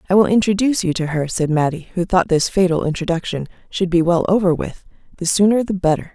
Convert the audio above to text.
"I will introduce you to her," said Mattie, who thought this fatal introduction should be well over with. The sooner the better.